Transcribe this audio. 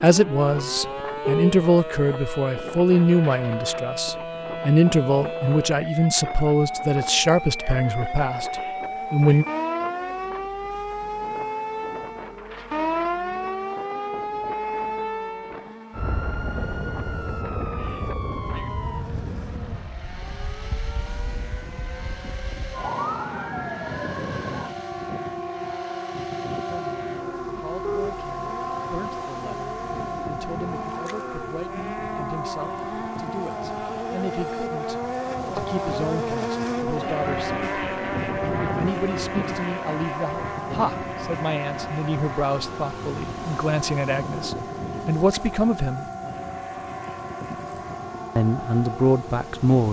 As it was, an interval occurred before I fully knew my own distress, an interval in which I even supposed that its sharpest pangs were past, and when told him if he ever could write me and himself to do it, and if he couldn't, to keep his own counsel for his daughter's sake. If anybody speaks to me, I'll leave the house. Ha! Said my aunt, knitting her brows thoughtfully and glancing at Agnes. And what's become of him? And the broad-backed moor